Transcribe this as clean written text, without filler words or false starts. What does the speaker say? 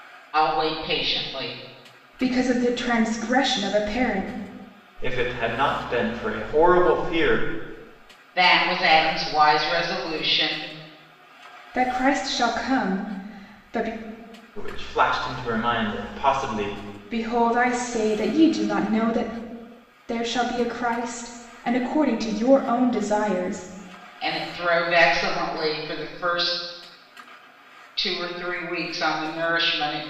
I'll wait patiently. Because of the transgression of a parent. If it had not been for a horrible fear. That was Adam's wise resolution. That Christ shall come, but which flashed into her mind that possibly. Behold, I say that ye do not know that there shall be a Christ, and according to your own desires. And it throve excellently for the first 2 or 3 weeks on the nourishment